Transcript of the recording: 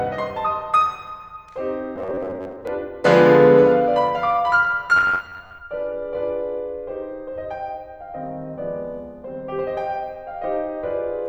(no speech)